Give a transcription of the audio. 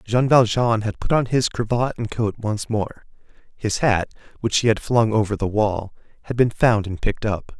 Jean Valjean had put on his cravat and coat once more. His hat, which he had flung over the wall, had been found and picked up.